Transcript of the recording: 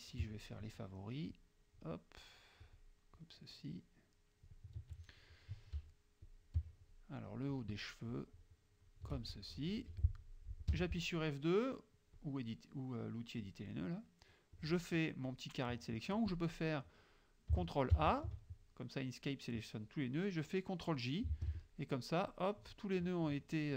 Ici, je vais faire les favoris. Hop, comme ceci. Alors, le haut des cheveux, comme ceci. J'appuie sur F2 ou l'outil éditer les nœuds. Là. Je fais mon petit carré de sélection où je peux faire CTRL-A. Comme ça, Inkscape sélectionne tous les nœuds. Et je fais CTRL-J. Et comme ça, hop, tous les nœuds ont été